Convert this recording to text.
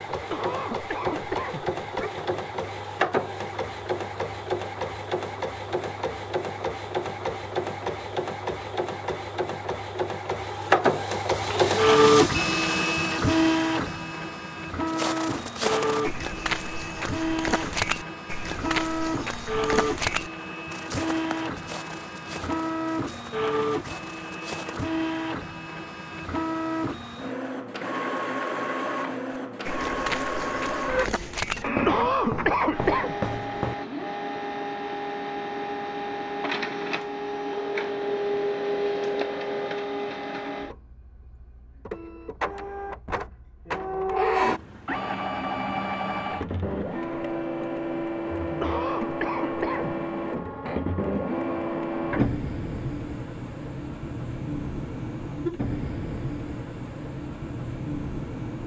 (no speech)